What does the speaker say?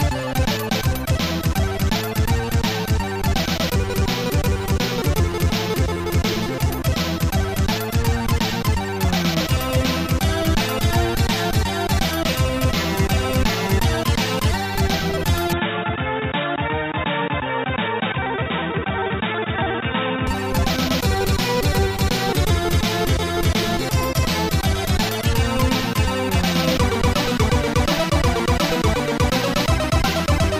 (no speech)